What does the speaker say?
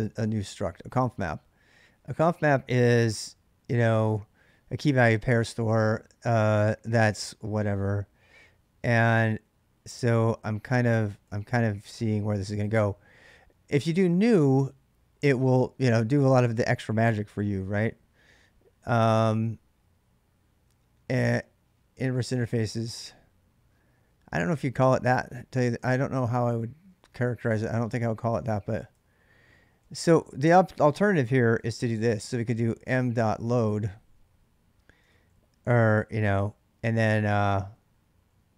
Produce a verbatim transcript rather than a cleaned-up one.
a new struct, a conf map. A conf map is, you know, a key value pair store uh, that's whatever. And so I'm kind of, I'm kind of seeing where this is going to go. If you do new, it will, you know, do a lot of the extra magic for you, right? Um, and inverse interfaces. I don't know if you call it that. Tell you, I don't know how I would characterize it. I don't think I would call it that, but so the alternative here is to do this. So we could do m dot load, or you know, and then uh,